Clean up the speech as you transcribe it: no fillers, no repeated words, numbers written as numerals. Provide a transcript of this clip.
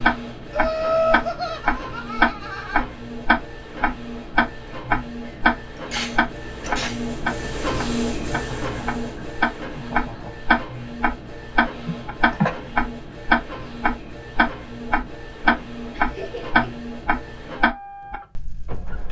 (no speech)